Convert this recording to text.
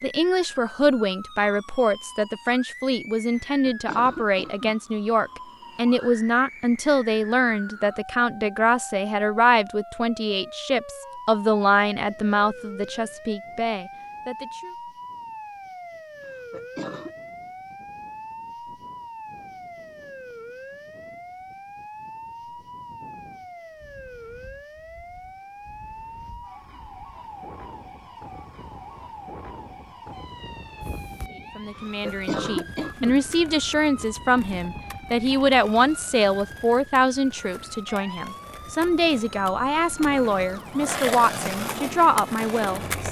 The English were hoodwinked by reports that the French fleet was intended to operate against New York, and it was not until they learned that the Count de Grasse had arrived with 28 ships of the line at the mouth of the Chesapeake Bay that the from the commander-in-chief, and received assurances from him that he would at once sail with 4,000 troops to join him. Some days ago, I asked my lawyer, Mr. Watson, to draw up my will,